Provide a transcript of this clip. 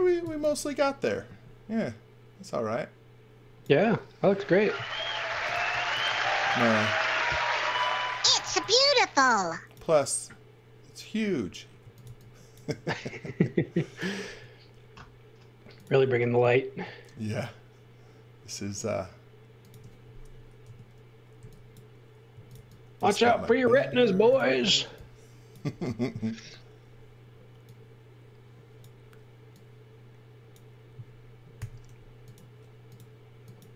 we mostly got there. Yeah, that's all right. Yeah, that looks great. No. It's beautiful. Plus, it's huge. Really bringing the light. Yeah. This is watch out for your retinas, boys.